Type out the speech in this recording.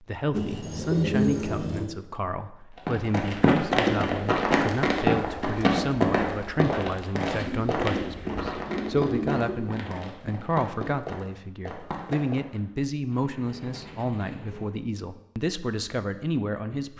The healthy, sunshiny countenance of Carl, let him be first as novel, could not fail to produce somewhat of a tranquilizing effect on Teufelsbürst. So they got up and went home, and Carl forgot the lay figure, leaving it in busy motionlessness all night before the easel. If this were discovered anywhere on his